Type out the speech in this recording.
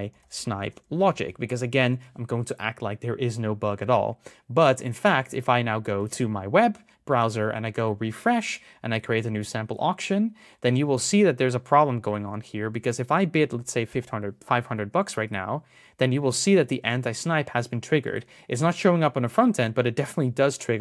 snipe logic, because again, I'm going to act like there is no bug at all. But in fact, if I now go to my web browser and I go refresh and I create a new sample auction, then you will see that there's a problem going on here, because if I bid, let's say $500 right now, then you will see that the anti-snipe has been triggered. It's not showing up on the front end, but it definitely does trigger